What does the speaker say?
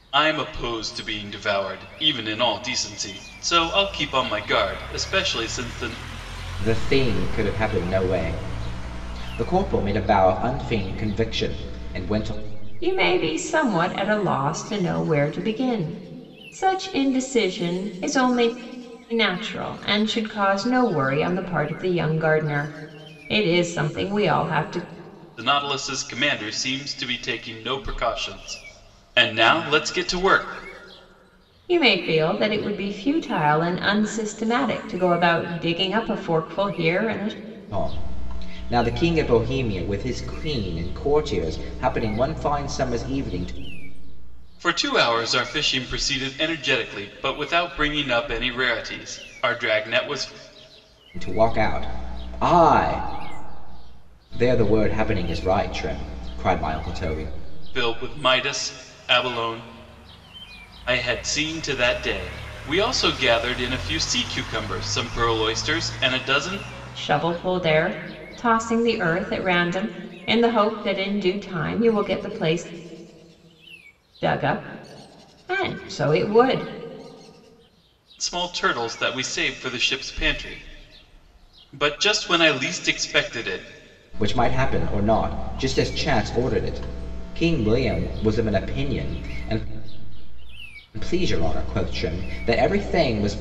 I'm opposed to being devoured, even in all decency, so I'll keep on my guard, especially since The thing could have happened no way. The corporal made a vow of unfeigned conviction, and went on. You may be somewhat at a loss to know where to begin. Such indecision is only natural, and should cause no worry on the part of the young gardener. It is something we all have to. The Nautilus's commander seems to be taking no precautions. And now, let's get to work. You may feel that it would be futile and unsystematic to go about digging up a forkful here and a... Now the King of Bohemia, with his queen and courtiers, happening one fine summer's evening to... For 2 hours our fishing proceeded energetically, but without bringing up any rarities. Our dragnet was... To walk out. Aye! There the word happening is right, Trim, cried my Uncle Toby. Filled with Midas, abalone. I had seen to that day. We also gathered in a few sea cucumbers, some pearl oysters, and a dozen... Shovelful there, tossing the earth at random, in the hope that in due time you will get the place dug up. And so it would. Small turtles that we saved for the ship's pantry. But just when I least expected it... Which might happen or not, just as chance ordered it. King William was of an opinion, and please your honor, quoth Trim, that everything was